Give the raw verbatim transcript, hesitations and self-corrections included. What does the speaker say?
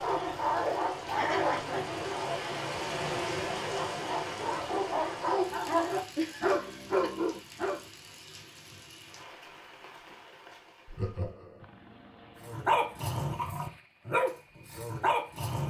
(no speech)